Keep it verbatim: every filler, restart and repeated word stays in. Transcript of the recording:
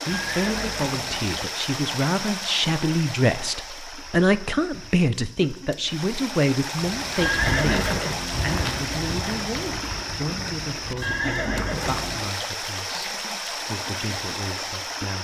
We fairly volunteered that she was rather shabbily dressed, and I can't bear to think that she went away with more fate than me, and with no reward. John never thought of anything but masterpiece, was the gentle answer now